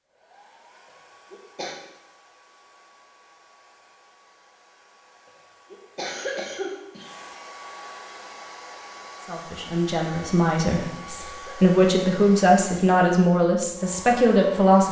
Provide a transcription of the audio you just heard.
Selfish, ungenerous miser, and of which it behooves us, if not as moralists, as speculative philosophers,